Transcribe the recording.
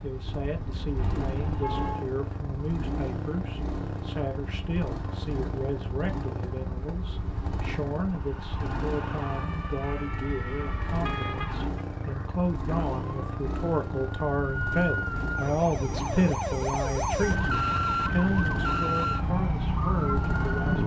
It was sad to see its name disappear from the newspapers. Sadder still to see it resurrected at intervals, shorn of its aforetime gaudy gear of compliments, and clothed on with rhetorical tar and feathers, by all that's pitiful I entreat you, come and explore the farthest verge of the